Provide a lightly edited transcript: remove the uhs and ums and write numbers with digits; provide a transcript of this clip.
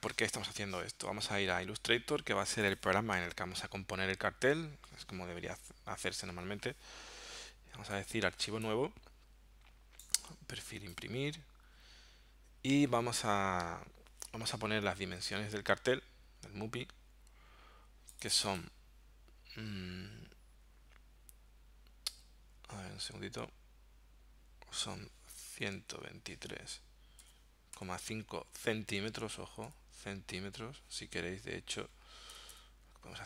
¿Por qué estamos haciendo esto? Vamos a ir a Illustrator, que va a ser el programa en el que vamos a componer el cartel. Es como debería hacerse normalmente. Vamos a decir archivo nuevo, perfil imprimir, y vamos a poner las dimensiones del cartel, del MUPI, que son... a ver, un segundito. Son 123,5 centímetros, ojo, centímetros, si queréis. De hecho, lo que podemos